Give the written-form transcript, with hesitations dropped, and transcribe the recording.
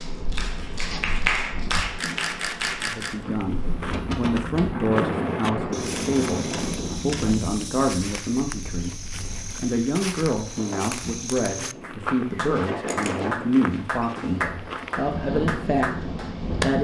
had begun when the front doors of the house with the stable opened on the garden with the monkey tree, and a young girl came out with bread to feed the birds in the afternoon, boxing, of evident fact that